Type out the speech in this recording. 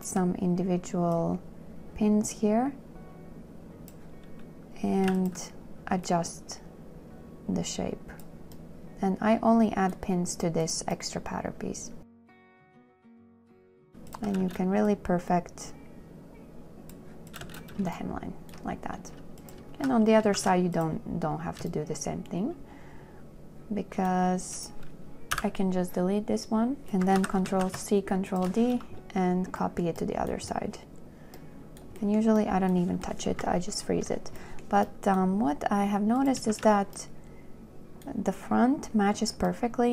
some individual pins here and adjust the shape. And I only add pins to this extra pattern piece. And you can really perfect the hemline like that. And on the other side you don't have to do the same thing, because I can just delete this one and then Ctrl+C, Ctrl+D and copy it to the other side. And usually I don't even touch it, I just freeze it. But what I have noticed is that the front matches perfectly